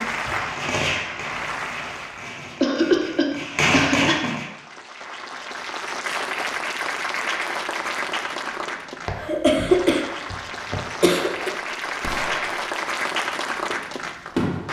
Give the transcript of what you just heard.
(no speech)